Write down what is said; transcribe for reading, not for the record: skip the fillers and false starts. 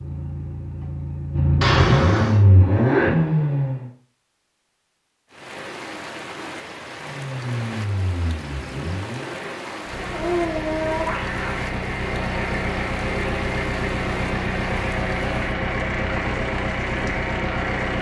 (no speech)